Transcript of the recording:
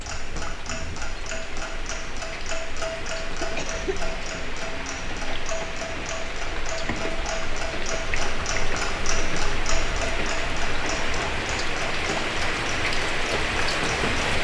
(no speech)